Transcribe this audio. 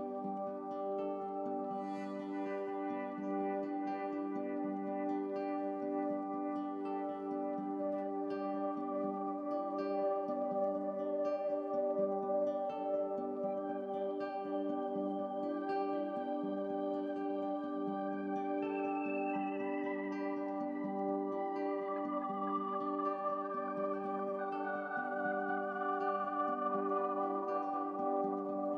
(no speech)